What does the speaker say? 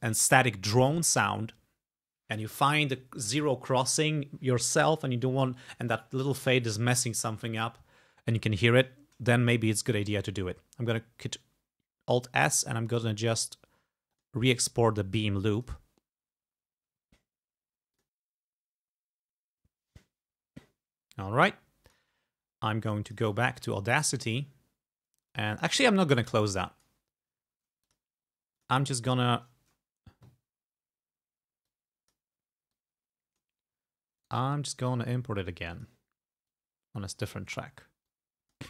and static drone sound, and you find a zero crossing yourself and you don't want, and that little fade is messing something up and you can hear it, then maybe it's a good idea to do it. I'm going to hit Alt S and I'm going to just re-export the beam loop. All right. I'm going to go back to Audacity, and actually I'm not going to close that. I'm just gonna import it again on a different track.